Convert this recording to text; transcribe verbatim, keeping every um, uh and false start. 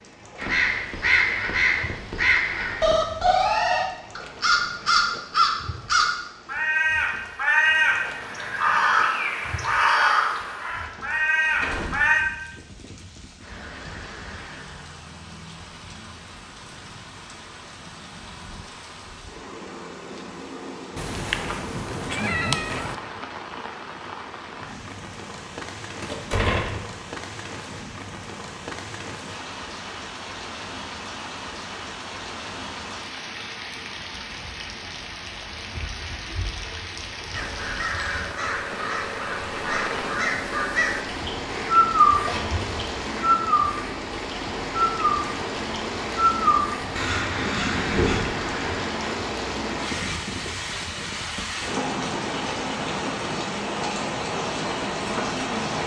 (no speech)